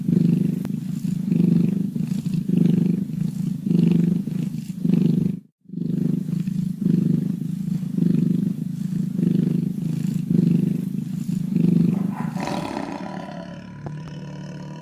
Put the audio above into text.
(no speech)